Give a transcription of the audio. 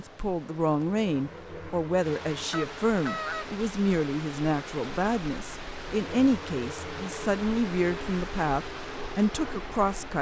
pulled the wrong rein, or whether, as she affirmed, it was merely his natural badness. In any case, he suddenly veered from the path and took a cross cut